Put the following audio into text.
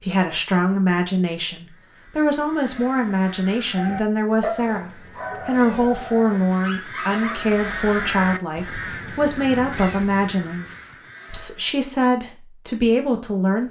He had a strong imagination. There was almost more imagination than there was Sarah, and her whole forlorn, uncared-for child life was made up of imaginings. She said, to be able to learn